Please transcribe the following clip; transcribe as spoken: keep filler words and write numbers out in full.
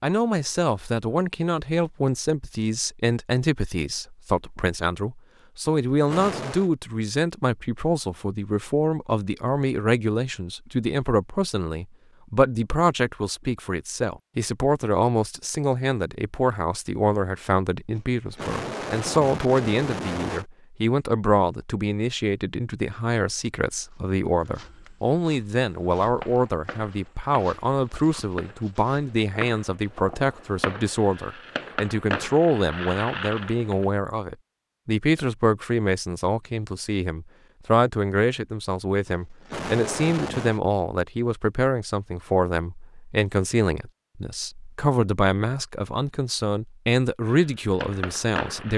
I know myself that one cannot help one's sympathies and antipathies, thought Prince Andrew, so it will not do to resent my proposal for the reform of the army regulations to the Emperor personally, but the project will speak for itself. He supported almost single-handed a poorhouse the order had founded in Petersburg, and so, toward the end of the year, he went abroad to be initiated into the higher secrets of the order. Only then will our order have the power unobtrusively to bind the hands of the protectors of disorder, and to control them without their being aware of it. The Petersburg Freemasons all came to see him, tried to ingratiate themselves with him, and it seemed to them all that he was preparing something for them, and concealing it. This, covered by a mask of unconcern and ridicule of themselves, they